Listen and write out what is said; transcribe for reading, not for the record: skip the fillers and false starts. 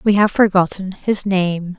We have forgotten his name.